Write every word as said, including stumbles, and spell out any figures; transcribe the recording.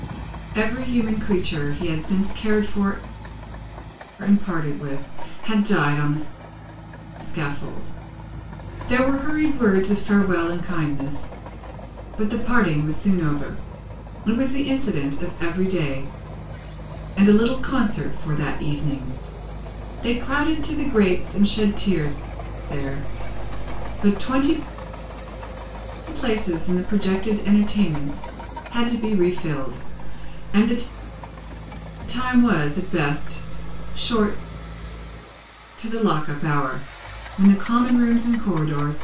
Every human creature he had since cared for and parted with had died on the scaffold. There were hurried words of farewell and kindness, but the parting was soon over. It was the incident of every day, and a little concert for that evening. They crowded to the grates and shed tears there, but twenty places in the projected entertainments had to be refilled, and the t time was, at best, short to the lock-up hour, when the common rooms and corridors